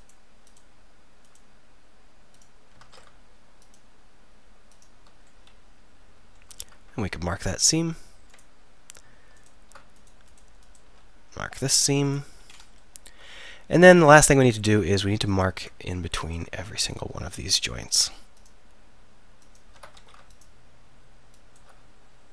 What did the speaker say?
And we can mark that seam. Mark this seam. And then the last thing we need to do is we need to mark in between every single one of these joints.